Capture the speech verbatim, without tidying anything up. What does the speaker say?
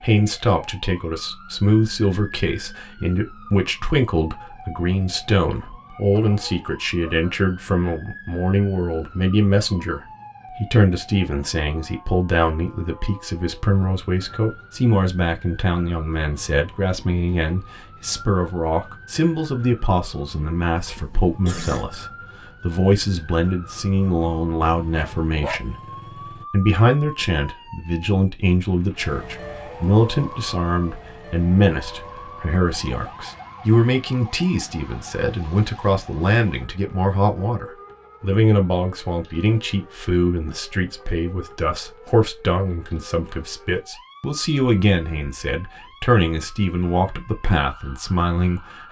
Haynes stopped to take out a smooth silver case in which twinkled a green stone. Old and secret, she had entered from a morning world, maybe a messenger. He turned to Stephen, saying as he pulled down neatly the peaks of his primrose waistcoat. "Seymour's back in town," the young man said, grasping again his spur of rock. "Symbols of the apostles in the Mass for Pope Marcellus." The voices blended, singing alone, loud in affirmation. And behind their chant, the vigilant angel of the church, militant, disarmed, and menaced her heresiarchs. "You were making tea," Stephen said, and went across the landing to get more hot water. Living in a bog swamp, eating cheap food, and the streets paved with dust, horse dung, and consumptive spits. "We'll see you again," Haynes said, turning as Stephen walked up the path and smiling